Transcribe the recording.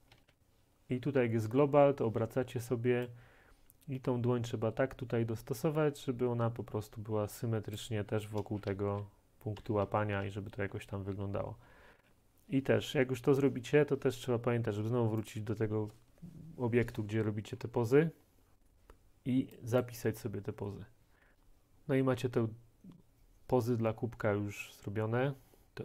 I tutaj jak jest global, to obracacie sobie i tą dłoń trzeba tak tutaj dostosować, żeby ona po prostu była symetrycznie też wokół tego punktu łapania i żeby to jakoś tam wyglądało. I też, jak już to zrobicie, to też trzeba pamiętać, żeby znowu wrócić do tego obiektu, gdzie robicie te pozy i zapisać sobie te pozy. No i macie te pozy dla kubka już zrobione.